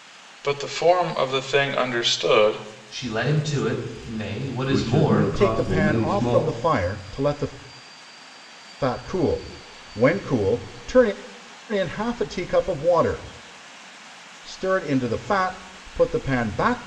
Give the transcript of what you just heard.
But the form of the thing understood. She led him to it, nay, what is more, take the pan off of the fire to let the fat cool. When cool, turn in half a teacup of water. Stir it into the fat, put the pan back